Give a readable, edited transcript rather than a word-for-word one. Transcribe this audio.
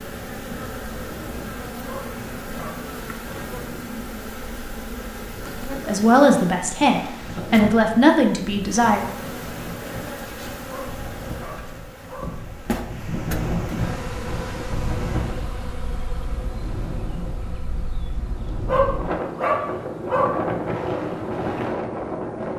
as well as the best head, and had left nothing to be desired.